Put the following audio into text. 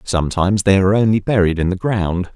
Sometimes they are only buried in the ground.